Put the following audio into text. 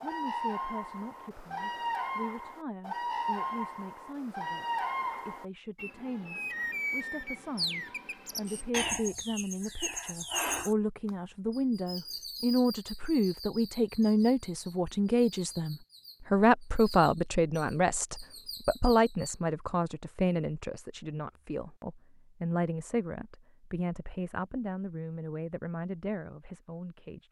When we see a person occupied, we retire, or at least make signs of it. If they should detain us, we step aside and appear to be examining a picture or looking out of the window in order to prove that we take no notice of what engages them. Her rapt profile betrayed no unrest, but politeness might have caused her to feign an interest that she did not feel, and lighting a cigarette, began to pace up and down the room in a way that reminded Darrow of his own caged